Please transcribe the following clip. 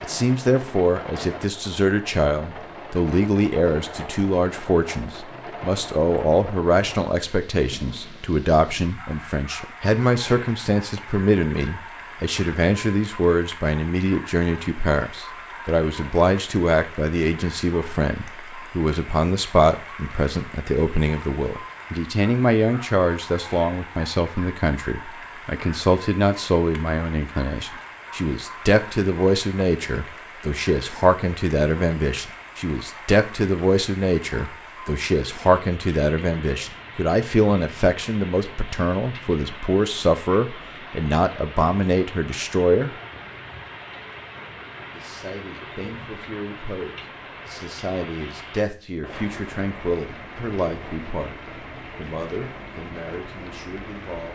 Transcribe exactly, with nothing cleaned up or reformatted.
It seems therefore as if this deserted child, though legally heiress to two large fortunes, must owe all her rational expectations to adoption and friendship. Had my circumstances permitted me, I should have answered these words by an immediate journey to Paris, but I was obliged to act by the agency of a friend, who was upon the spot and present at the opening of the will. In detaining my young charge thus long with myself in the country, I consulted not solely my own inclination. She was deaf to the voice of nature, though she has hearkened to that of ambition. She was deaf to the voice of nature, though she has hearkened to that of ambition. Could I feel an affection the most paternal for this poor sufferer, and not abominate her destroyer? His sight is baneful to your repose. His society is death to your future tranquillity. Her life we part. Her mother, then married to Monsieur Duval,